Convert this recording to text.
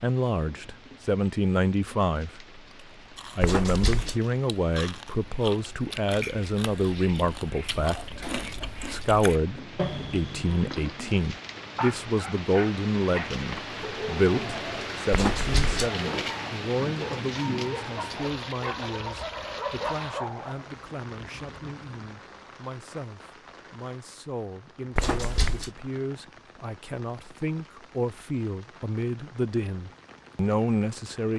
Enlarged, 1795. I remember hearing a wag propose to add as another remarkable fact, Scoured, 1818. This was the Golden Legend, built 1770. The roaring of the wheels has filled my ears. The clashing and the clamor shut me in. Myself, my soul in chaos disappears. I cannot think or feel amid the din. No necessary